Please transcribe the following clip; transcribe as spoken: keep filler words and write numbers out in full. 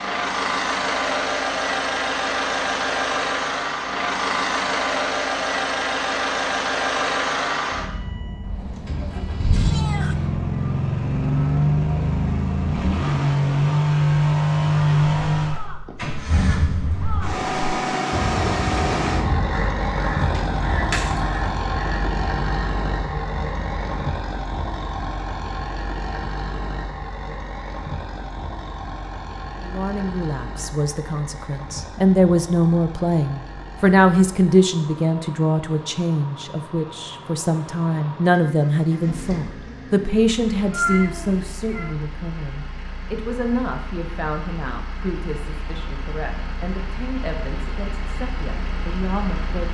Relapse was the consequence, and there was no more playing, for now his condition began to draw to a change of which, for some time, none of them had even thought. The patient had seemed so certainly recovering. It was enough he had found him out, proved his suspicion correct, and obtained evidence against Sepia, the Yama